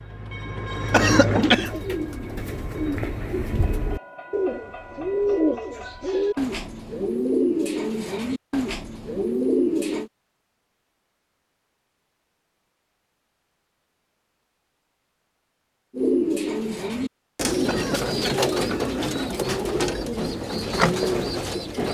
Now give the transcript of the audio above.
(no speech)